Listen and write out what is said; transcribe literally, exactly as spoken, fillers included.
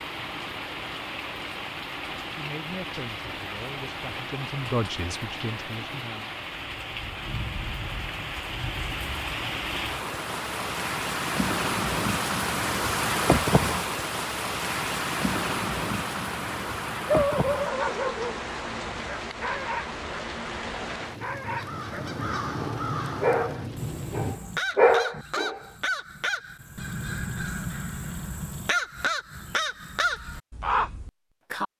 He made me acquainted with all the stratagems and dodges which the intelligent have.